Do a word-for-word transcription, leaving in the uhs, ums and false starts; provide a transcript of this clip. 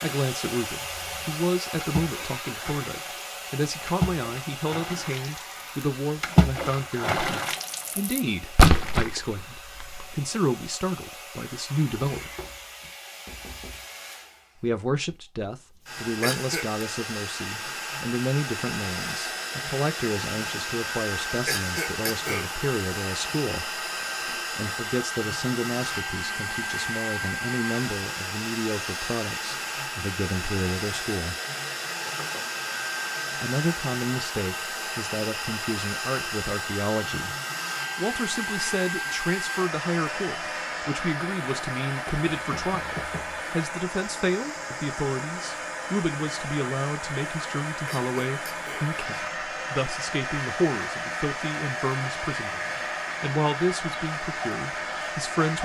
I glanced at Reuben. He was, at the moment, talking to Thorndyke, and as he caught my eye, he held out his hand with a warmth that I found very appealing. "Indeed!" I exclaimed, considerably startled by this new development. "We have worshipped Death, the relentless goddess of mercy, under many different names. A collector is anxious to acquire specimens that illustrate a period or a school, and forgets that a single masterpiece can teach us more than any number of the mediocre products of a given period or school. Another common mistake is that of confusing art with archaeology." Walter simply said, "transferred to higher court," which we agreed was to mean committed for trial. Has the defense failed with the authorities? Reuben was to be allowed to make his journey to Holloway in cap, thus escaping the horrors of the filthy and verminous prison. And while this was being procured, his friends